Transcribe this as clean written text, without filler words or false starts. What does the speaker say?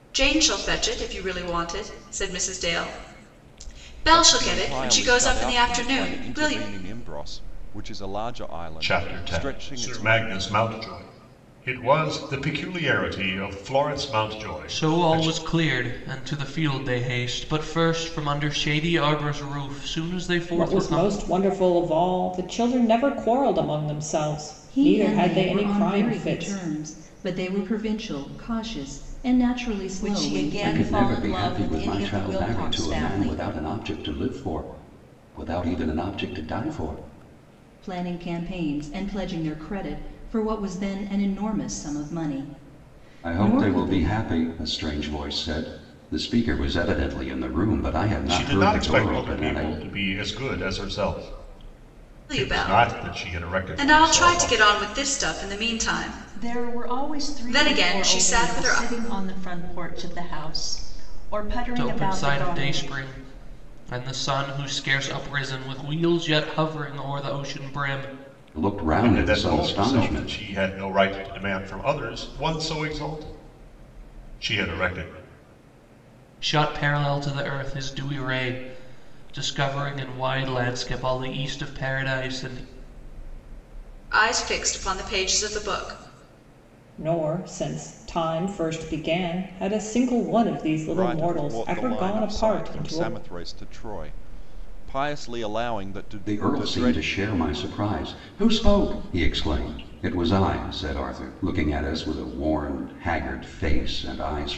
"Jane shall fetch it, if you really want it," said Mrs. Dale. "Bell shall get it when she goes up in the afternoon. Will you?" Which is a larger island. Chapter 10. Sir Magnus Mountjoy. It was the peculiarity of Florence Mountjoy. So all was cleared, and to the field they haste. But first, from under shady arbour's roof, soon as they forth were come. What was most wonderful of all, the children never quarrelled among themselves. Neither had they any crying fits. But they were provincial, cautious, and naturally slow. Would she again fall in love with any of the Wilcox family? Without an object to live for, without even an object to die for. Planning campaigns and pledging their credit for what was then an enormous sum of money. "I hope they will be happy," a strange voice said. The speaker was evidently in the room, but I had not heard the door open. She did not expect other people to be as good as herself. It was not that she had erected and I'll try to get on with this stuff in the meantime. There were always 3 Then again, she sat with her sitting on the front porch of the house, or puttering about the garden. Of dayspring, and the sun, who scarce uprisen, with wheels yet hovering o'er the ocean brim, looked round in some astonishment. She had no right to demand from others one so exalted. She had erected, shot parallel to the earth his dewy ray, discovering in wide landscape all the east of paradise, and eyes fixed upon the pages of the book. Nor, since time first began, had a single one of these little mortals ever gone apart into Samothrace to Troy, piously allowing that the Earl seemed to share my surprise. "Who spoke?" he exclaimed. "It was I," said Arthur, looking at us with a worn, haggard face and eyes